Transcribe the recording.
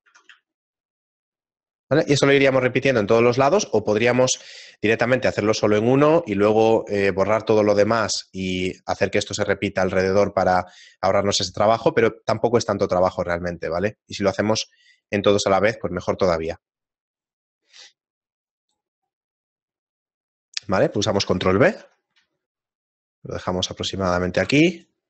¿Vale? Y eso lo iríamos repitiendo en todos los lados, o podríamos directamente hacerlo solo en uno y luego borrar todo lo demás y hacer que esto se repita alrededor para ahorrarnos ese trabajo, pero tampoco es tanto trabajo realmente, ¿vale? Y si lo hacemos en todos a la vez, pues mejor todavía. ¿Vale? Pulsamos control V. Lo dejamos aproximadamente aquí.